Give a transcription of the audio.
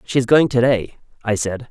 "She's going today," I said.